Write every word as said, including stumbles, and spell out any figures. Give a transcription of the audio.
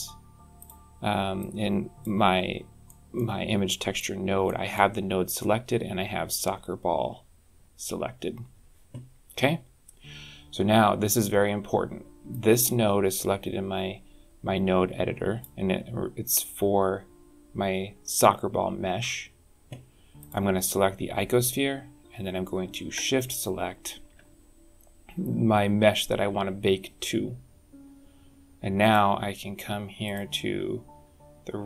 um, in my my image texture node, I have the node selected and I have soccer ball selected. Okay, so now this is very important. This node is selected in my my node editor, and it, it's for my soccer ball mesh. I'm going to select the icosphere, and then I'm going to shift select my mesh that I want to bake to. And now I can come here to the